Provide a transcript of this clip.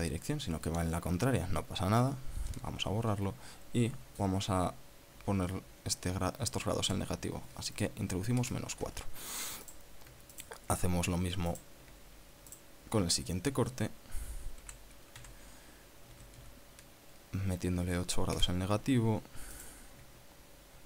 dirección, sino que va en la contraria, no pasa nada. Vamos a borrarlo y vamos a poner estos grados en negativo, así que introducimos -4. Hacemos lo mismo con el siguiente corte, metiéndole 8 grados en negativo,